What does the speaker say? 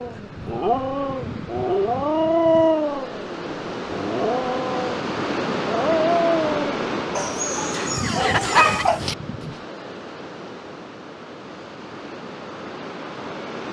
(no speech)